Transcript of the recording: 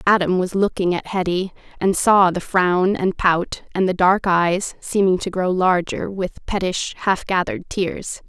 Adam was looking at Hetty and saw the frown and pout and the dark eyes seeming to grow larger with pettish, half-gathered tears.